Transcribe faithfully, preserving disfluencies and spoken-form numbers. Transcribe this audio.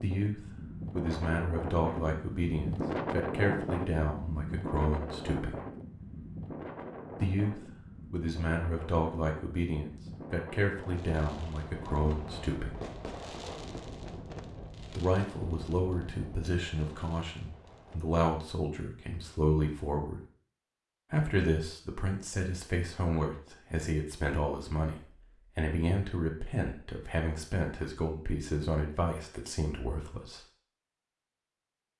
The youth, with his manner of dog-like obedience, got carefully down like a crow stooping. The youth, with his manner of dog-like obedience, got carefully down like a crow stooping. The rifle was lowered to a position of caution, and the loud soldier came slowly forward. After this, the prince set his face homewards, as he had spent all his money, and he began to repent of having spent his gold pieces on advice that seemed worthless.